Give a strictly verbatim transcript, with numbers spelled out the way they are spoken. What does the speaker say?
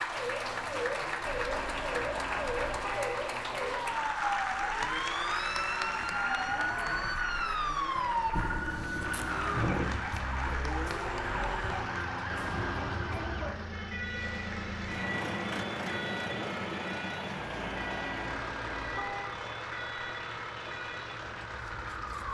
(no speech)